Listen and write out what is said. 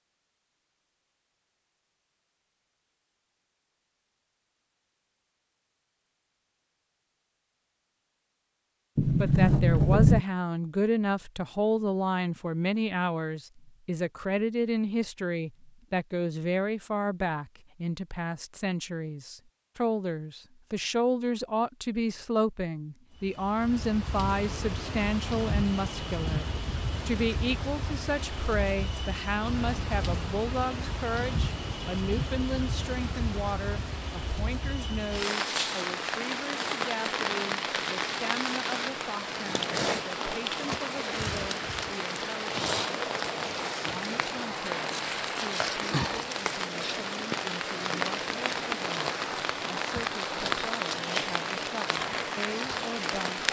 But that there was a hound good enough to hold the line for many hours is accredited in history that goes very far back into past centuries. Shoulders. The shoulders ought to be sloping, the arms and thighs substantial and muscular. To be equal to such prey, the hound must have a bulldog's courage, a Newfoundland's strength in water, a pointer's nose, a retriever's sagacity, the stamina of the foxhound, the patience of a beagle, the intelligence of a dog. On the contrary, he is capable of being trained into remarkable cleverness, a circus performer may have discovered. Hay or bunk